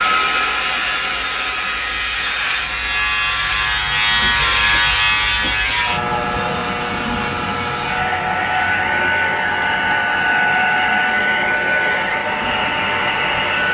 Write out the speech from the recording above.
(no speech)